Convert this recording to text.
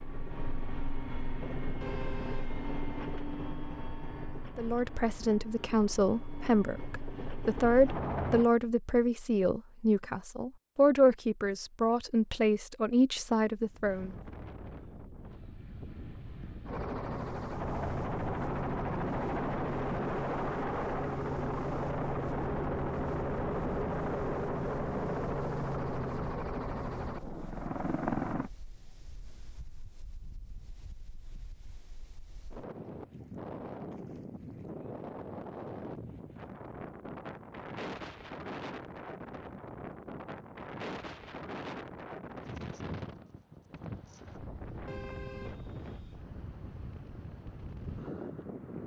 The Lord President of the Council, Pembroke. The third, the Lord of the Privy Seal, Newcastle. 4 doorkeepers brought and placed on each side of the throne.